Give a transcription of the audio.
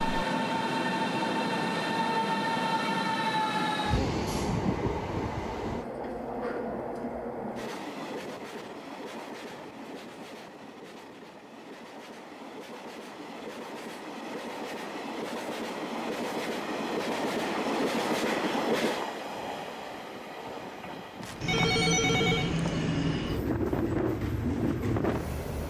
(no speech)